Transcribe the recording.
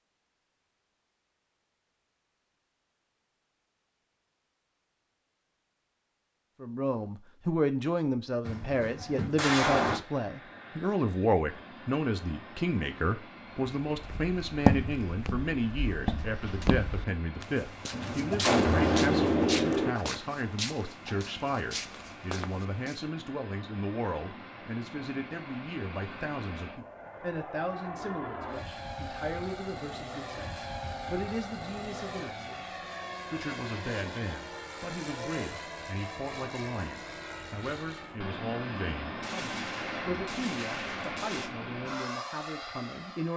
from Rome, who were enjoying themselves in Paris, yet living without display. The Earl of Warwick, known as the Kingmaker, was the most famous man in England for many years after the death of Henry V. He lived in a great castle with 2 towers higher than most church spires. It is one of the handsomest dwellings in the world, and is visited every year by thousands of people. And 1,000 similitudes which entirely the reverse of good sense. But it is the genius of the master. Richard was a bad man, but he was brave, and he fought like a lion. However, it was all in vain. For Bohemia, the highest nobleman will have it coming in order